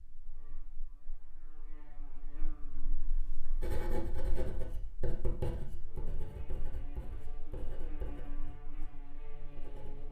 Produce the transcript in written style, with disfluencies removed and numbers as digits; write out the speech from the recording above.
(no speech)